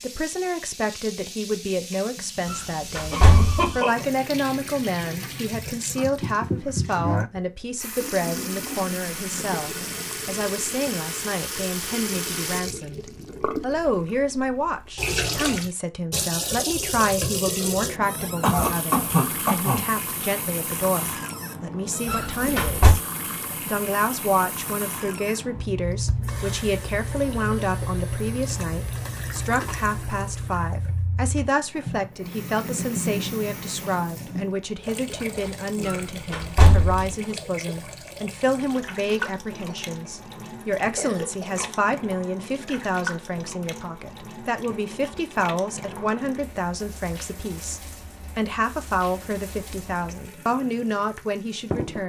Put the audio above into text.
The prisoner expected that he would be at no expense that day, for like an economical man, he had concealed half of his fowl and a piece of the bread in the corner of his cell. As I was saying last night, they intend me to be ransomed. "Hello, here is my watch." "Come," he said to himself, "let me try if he will be more tractable than the other." And he tapped gently at the door. "Let me see what time it is." Danglars' watch, one of Fruguet's repeaters, which he had carefully wound up on the previous night, struck 5:30. As he thus reflected, he felt the sensation we have described, and which had hitherto been unknown to him, arise in his bosom, and fill him with vague apprehensions. "Your Excellency has 5,050,000 francs in your pocket. That will be 50 fowls at 100,000 francs apiece, and half a fowl for the 50,000. Law knew not when he should return.